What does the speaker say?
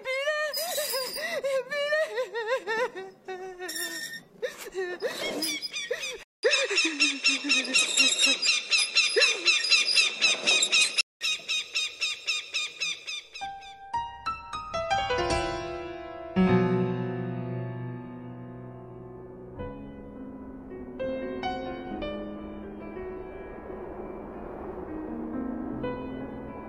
(no speech)